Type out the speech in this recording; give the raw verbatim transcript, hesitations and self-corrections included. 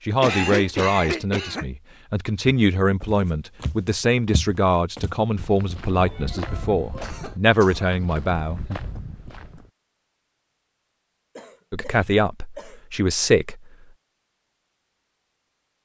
She hardly raised her eyes to notice me, and continued her employment with the same disregard to common forms of politeness as before, never returning my bow. Took Cathy up. She was sick.